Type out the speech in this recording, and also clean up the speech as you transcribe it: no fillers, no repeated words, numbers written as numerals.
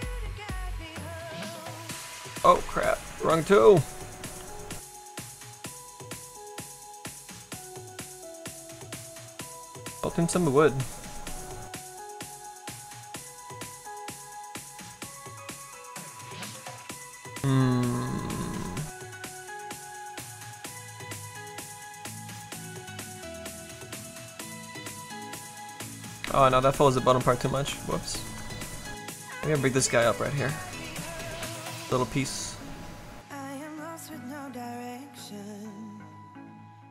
Oh crap, wrong tool. Melting some wood. Oh no, that follows the bottom part too much. Whoops. I'm gonna break this guy up right here. Little piece.